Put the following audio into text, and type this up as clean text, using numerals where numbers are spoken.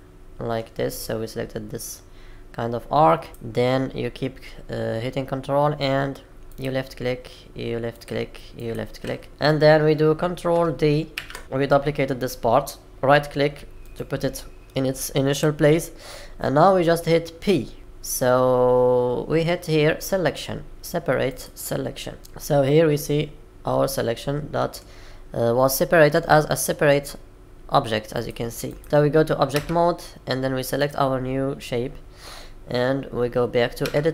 like this. So we selected this kind of arc, then you keep hitting Control and you left click, you left click, you left click, and then we do Control D. We duplicated this part, right click to put it in its initial place, and now we just hit P. So we hit here selection, separate selection. So here we see our selection that was separated as a separate object, as you can see. So we go to object mode and then we select our new shape and we go back to edit